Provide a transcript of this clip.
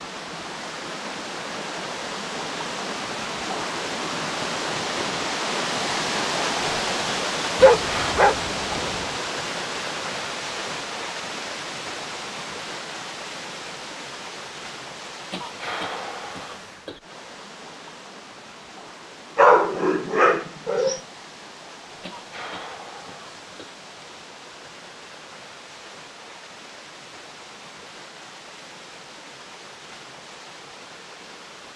(no speech)